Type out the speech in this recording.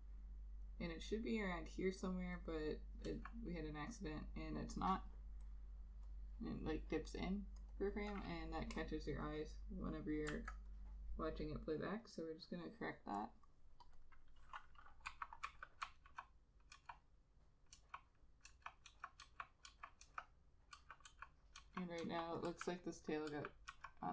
And it should be around here somewhere, but we had an accident and it's not. And it like dips in for a frame, and that catches your eyes whenever you're watching it play back. So we're just gonna correct that. And right now it looks like this tail got